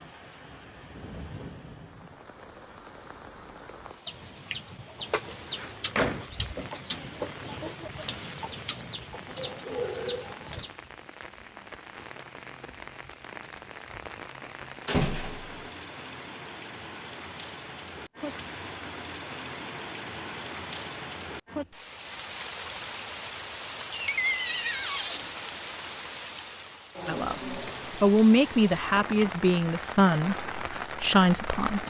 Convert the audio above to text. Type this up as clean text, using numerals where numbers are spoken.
I love. What will make me the happiest being the sun shines upon.